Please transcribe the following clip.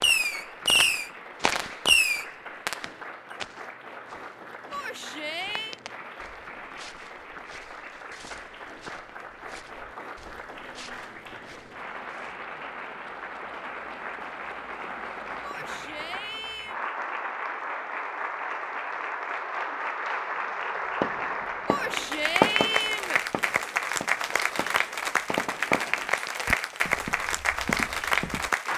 (no speech)